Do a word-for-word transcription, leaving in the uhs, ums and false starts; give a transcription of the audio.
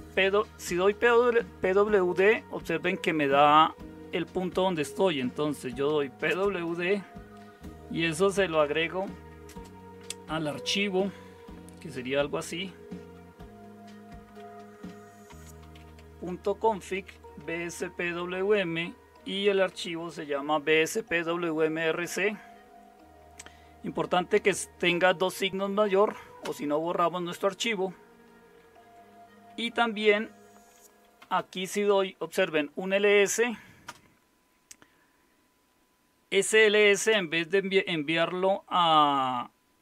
si doy P W D, observen que me da el punto donde estoy. Entonces yo doy P W D y eso se lo agrego al archivo, que sería algo así, .config bspwm, y el archivo se llama bspwmrc. Importante que tenga dos signos mayor, o si no borramos nuestro archivo. Y también aquí si doy, observen, un ls, ese ls en vez de envi enviarlo a,